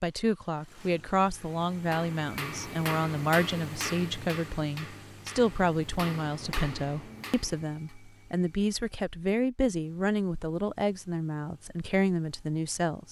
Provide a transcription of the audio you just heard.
By 2 o'clock, we had crossed the Long Valley Mountains and were on the margin of a sage-covered plain, still probably 20 miles to Pinto. Heaps of them, and the bees were kept very busy running with the little eggs in their mouths and carrying them into the new cells.